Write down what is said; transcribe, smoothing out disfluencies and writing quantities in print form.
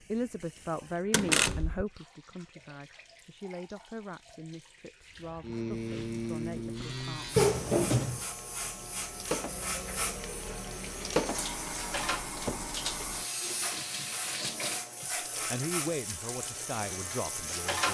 Elizabeth felt very meek and hopelessly countrified, so she laid off her wraps in Miss Tripp's rather stuffy, ornate little apartment. And he waiting for what the sky would drop into the